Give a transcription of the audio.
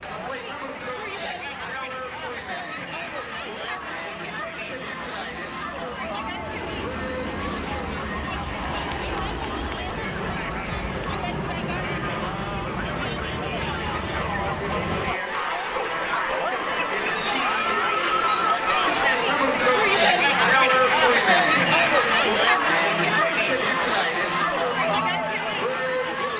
(no speech)